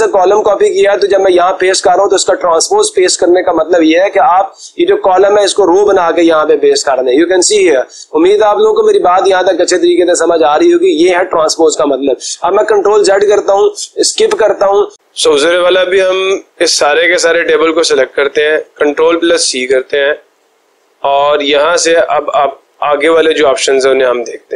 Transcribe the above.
Column copy किया तो जब मैं यहाँ पेस्ट कर रहा हूँ तो इसका ट्रांसपोज पेस्ट करने का मतलब ये है कि आप ये जो कॉलम है इसको रो बना के यहाँ पे पेस्ट कर रहे हैं। You can see here. उम्मीद है आप लोगों को मेरी बात यहाँ तक अच्छे तरीके से समझ आ रही होगी। ये है ट्रांसपोज का मतलब। अब मैं कंट्रोल Z करता हूँ, स्किप करता हूँ। सो ज़रा वाला भी हम इस सारे के सारे टेबल को सिलेक्ट करते हैं, कंट्रोल+C करते हैं और यहाँ से अब आप आगे वाले जो ऑप्शन है उन्हें हम देखते हैं।